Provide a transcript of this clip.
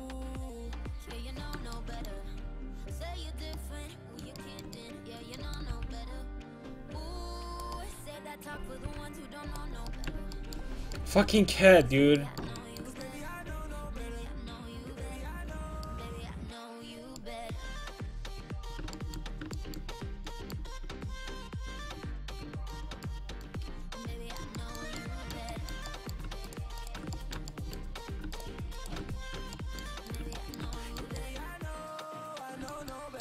Yeah, you know no better. Say you're different, who you kidding? Yeah, you know no better. Ooh, say that talk for the ones who don't know no better. Fucking cat, dude.